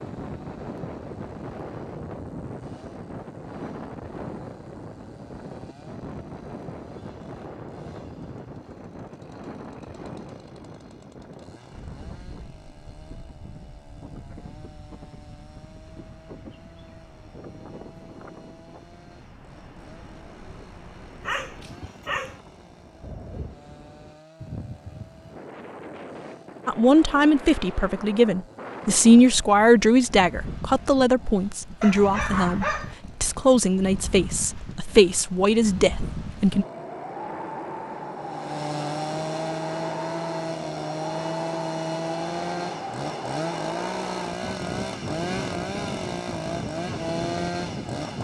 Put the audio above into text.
At 1 time and 50 perfectly given. The senior squire drew his dagger, cut the leather points, and drew off the helm, disclosing the knight's face, a face white as death, and